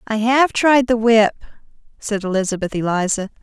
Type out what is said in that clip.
"I have tried the whip," said Elizabeth Eliza.